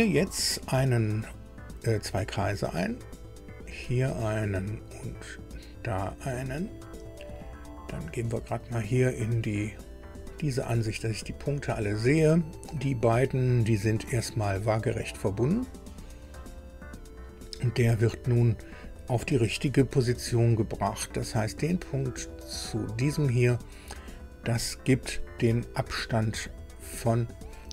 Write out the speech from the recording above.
Jetzt zwei Kreise ein. Hier einen und da einen. Dann gehen wir gerade mal hier in diese Ansicht, dass ich die Punkte alle sehe. Die beiden, die sind erstmal waagerecht verbunden. Und der wird nun auf die richtige Position gebracht. Das heißt, den Punkt zu diesem hier, das gibt den Abstand von